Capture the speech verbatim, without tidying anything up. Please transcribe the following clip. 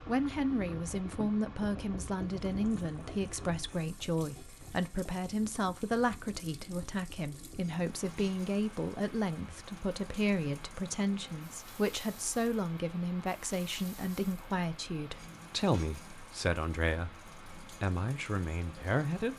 When Henry was informed that Perkins landed in England, he expressed great joy and prepared himself with alacrity to attack him, in hopes of being able at length to put a period to pretensions which had so long given him vexation and inquietude. "Tell me," said Andrea, "am I to remain bareheaded?"